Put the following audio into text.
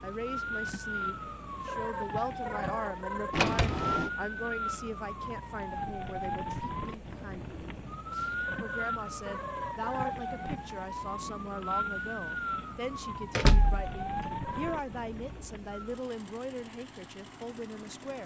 I raised my sleeve, showed the welt on my arm, and replied, "I'm going to see if I can't find a home where they will treat me kindly." For grandma said, "Thou art like a picture I saw somewhere long ago." Then she continued brightly, "Here are thy mitts and thy little embroidered handkerchief folded in a square.